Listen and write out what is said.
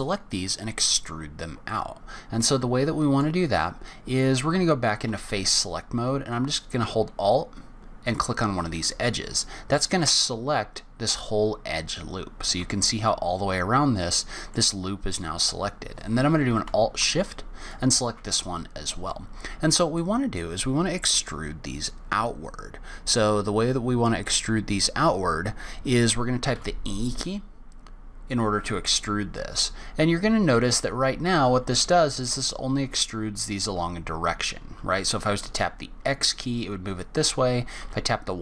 select these and extrude them out. And so the way that we want to do that is we're going to go back into face select mode, and I'm just going to hold Alt and click on one of these edges. That's going to select this whole edge loop. So you can see how all the way around this loop is now selected. And then I'm going to do an Alt Shift and select this one as well. And so what we want to do is we want to extrude these outward. So the way that we want to extrude these outward is we're going to type the E key in order to extrude this. And you're going to notice that right now what this does is this only extrudes these along a direction, right? So if I was to tap the X key, it would move it this way. If I tap the